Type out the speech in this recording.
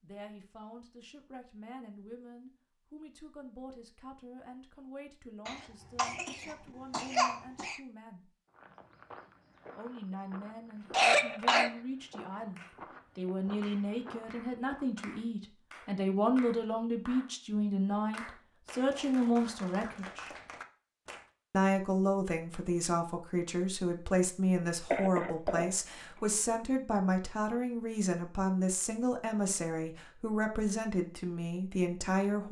There he found the shipwrecked men and women, whom he took on board his cutter and conveyed to Launceston, except 1 woman and 2 men. Only 9 men and 13 women reached the island. They were nearly naked and had nothing to eat, and they wandered along the beach during the night, searching amongst the wreckage. Maniacal loathing for these awful creatures who had placed me in this horrible place was centered by my tottering reason upon this single emissary who represented to me the entire